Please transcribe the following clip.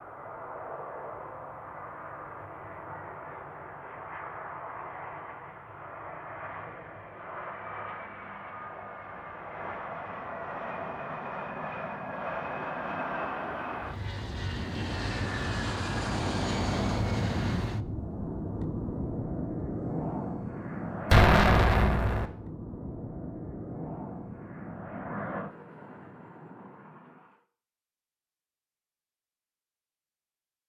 (no speech)